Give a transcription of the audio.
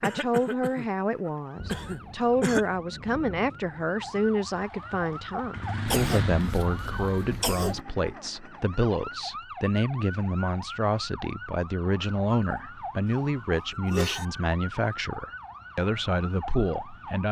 I told her how it was. Told her I was coming after her soon as I could find time. Both of them bore corroded bronze plates, the Billows, the name given the monstrosity by the original owner, a newly rich munitions manufacturer. The other side of the pool, and